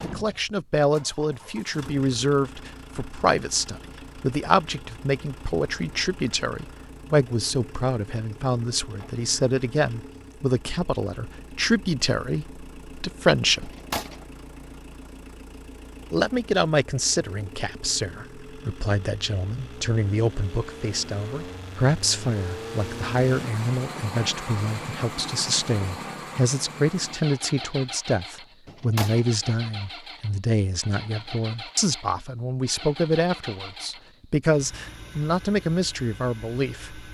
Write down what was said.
The collection of ballads will in future be reserved for private study, with the object of making poetry tributary. Wegg was so proud of having found this word that he said it again, with a capital letter, tributary to friendship. "Let me get on my considering cap, sir," replied that gentleman, turning the open book face downward. Perhaps fire, like the higher animal and vegetable life it helps to sustain, has its greatest tendency towards death when the night is dying and the day is not yet born. Mrs. Boffin, when we spoke of it afterwards, because, not to make a mystery of our belief,